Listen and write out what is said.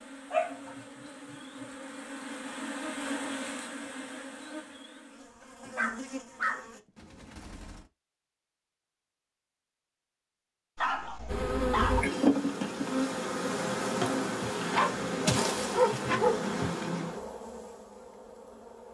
(no speech)